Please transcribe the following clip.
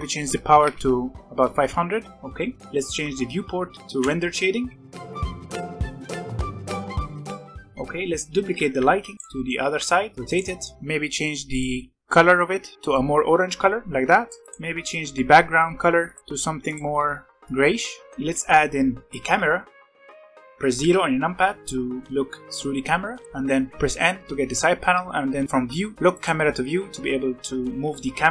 We change the power to about 500. Okay, let's change the viewport to render shading. Okay, let's duplicate the lighting to the other side, rotate it, maybe change the color of it to a more orange color, like that. Maybe change the background color to something more grayish. Let's add in a camera. Press 0 on your numpad to look through the camera, and then press N to get the side panel, and then from view, look camera to view to be able to move the camera